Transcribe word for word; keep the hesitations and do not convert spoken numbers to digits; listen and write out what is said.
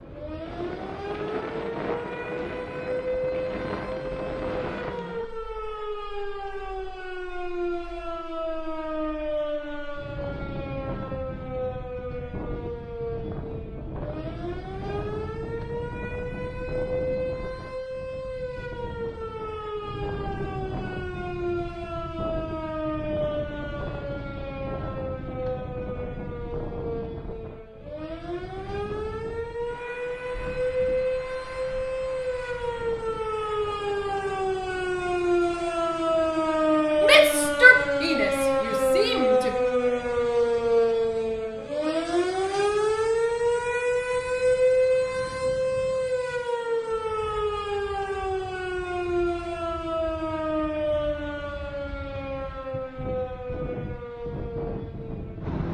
(no speech)